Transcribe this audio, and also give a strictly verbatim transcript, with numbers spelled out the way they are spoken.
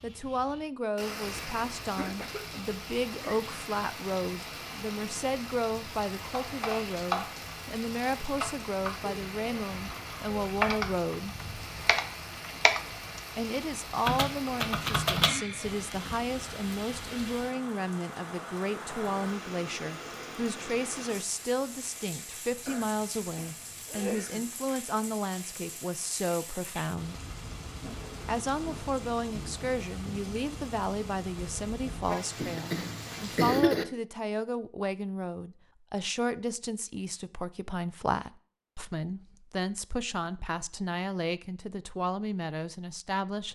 The Tuolumne Grove was passed on the Big Oak Flat Road, the Merced Grove by the Coulterville Road, and the Mariposa Grove by the Raymond and Wawona Road. And it is all the more interesting since it is the highest and most enduring remnant of the Great Tuolumne Glacier, whose traces are still distinct fifty miles away, and whose influence on the landscape was so profound. As on the foregoing excursion, you leave the valley by the Yosemite Falls Trail and follow it to the Tioga Wagon Road, a short distance east of Porcupine Flat. Thence push on past Tenaya Lake into the Tuolumne Meadows and establish